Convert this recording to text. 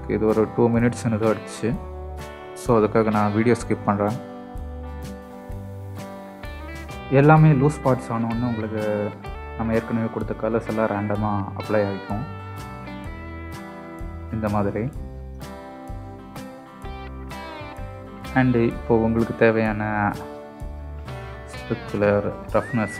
இது ஒரு 2 minutes ஆயிடுச்சு. ஸோ அதுக்காக நான் வீடியோ ஸ்கிப் பண்ணுறேன். எல்லாமே லூஸ் பார்ட்ஸ் ஆனோன்னு உங்களுக்கு நம்ம ஏற்கனவே கொடுத்த கலர்ஸ் எல்லாம் ரேண்டமாக அப்ளை ஆகிக்கும். இந்த மாதிரி. அண்டு இப்போது உங்களுக்கு தேவையான ஸ்பெக்குலர் ரஃப்னஸ்